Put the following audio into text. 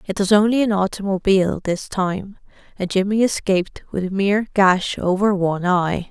It was only an automobile this time, and Jimmy escaped with a mere gash over one eye.